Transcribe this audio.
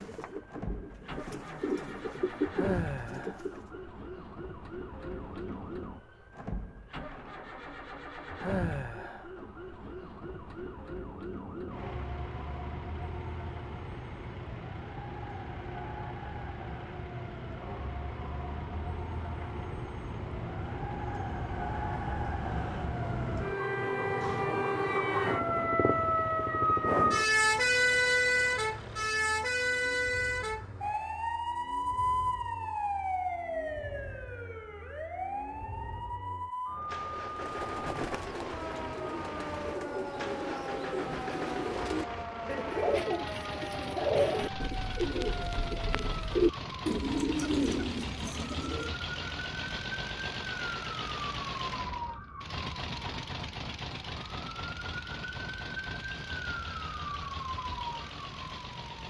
(no speech)